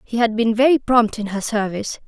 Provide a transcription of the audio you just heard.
He had been very prompt in her service,